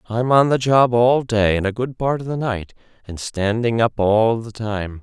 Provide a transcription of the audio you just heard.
I'm on the job all day and a good part of the night, and standing up all the time.